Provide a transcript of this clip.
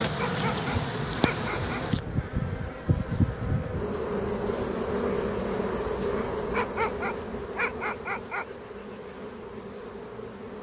(no speech)